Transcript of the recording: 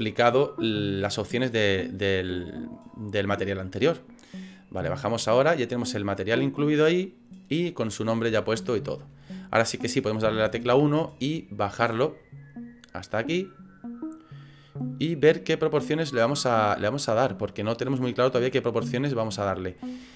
aplicado las opciones del material anterior. Vale, bajamos ahora, ya tenemos el material incluido ahí y con su nombre ya puesto y todo. Ahora sí que sí, podemos darle a la tecla 1 y bajarlo hasta aquí y ver qué proporciones le vamos a dar, porque no tenemos muy claro todavía qué proporciones vamos a darle.